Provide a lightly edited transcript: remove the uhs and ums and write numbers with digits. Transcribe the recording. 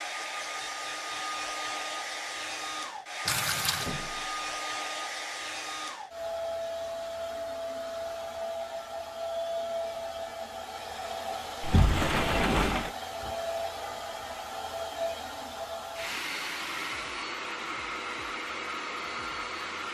(no speech)